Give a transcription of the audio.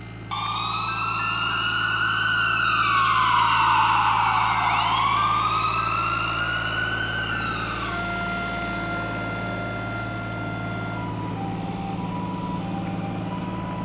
(no speech)